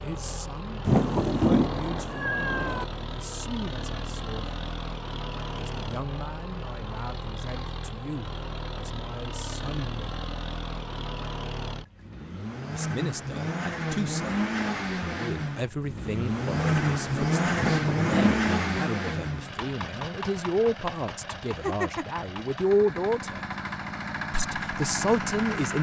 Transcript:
His son went beautifully one day, as soon as I saw him. He is the young man I now present to you as my son-in-law." This minister had two sons, who in everything followed his footsteps. "Now, revenged female, it is your part to give a large dowry with your daughter." "But the sultan is in